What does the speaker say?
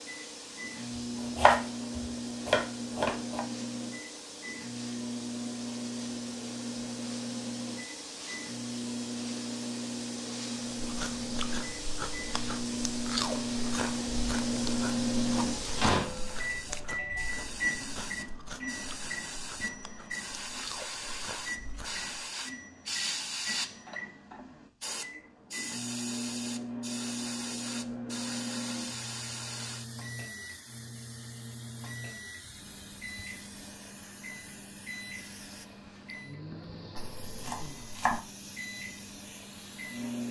(no speech)